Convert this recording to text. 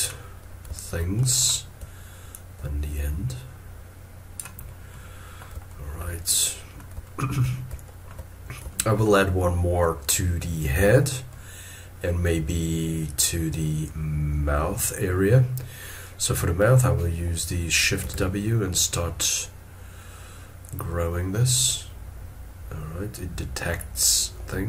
things in the end. Alright. I will add one more to the head and maybe to the mouth area. So for the mouth I will use the Shift W and start growing this. Alright, it detects things.